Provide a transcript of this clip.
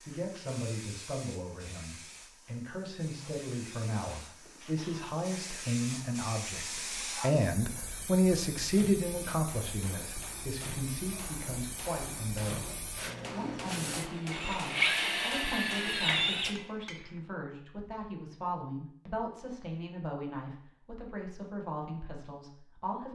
to get somebody to stumble over him and curse him steadily for an hour is his highest aim and object. And when he has succeeded in accomplishing this, his conceit becomes quite unbearable. One time he was looking at Tom. Every time he passed, his two horses converged with that he was following, a belt sustaining a bowie knife with a brace of revolving pistols, all have